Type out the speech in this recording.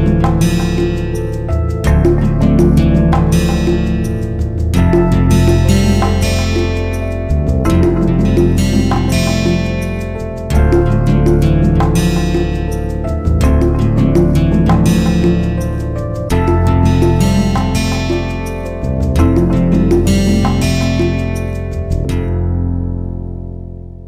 (no speech)